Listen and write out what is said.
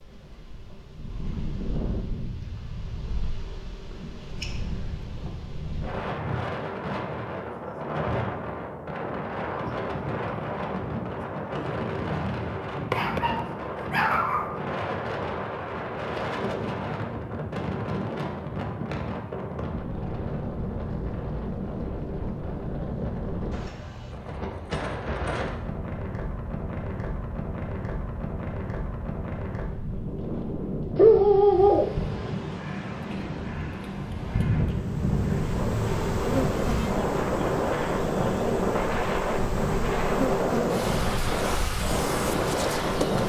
(no speech)